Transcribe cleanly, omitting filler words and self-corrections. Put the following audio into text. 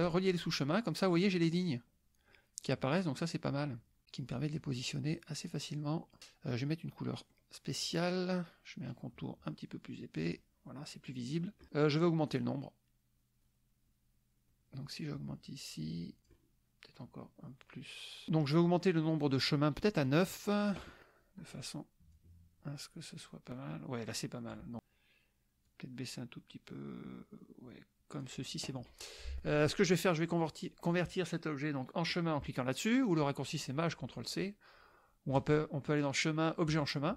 relier les sous-chemins, comme ça, vous voyez, j'ai les lignes qui apparaissent, donc ça c'est pas mal, qui me permet de les positionner assez facilement. Je vais mettre une couleur spéciale, je mets un contour un petit peu plus épais, voilà, c'est plus visible. Je vais augmenter le nombre. Donc si j'augmente ici, peut-être encore un peu plus. Donc je vais augmenter le nombre de chemins, peut-être à 9, de façon à ce que ce soit pas mal. Ouais, là c'est pas mal. Peut-être baisser un tout petit peu, ouais, comme ceci, c'est bon. Ce que je vais faire, je vais convertir cet objet donc en chemin en cliquant là-dessus, ou le raccourci c'est Maj, CTRL-C, ou on peut aller dans chemin, objet en chemin.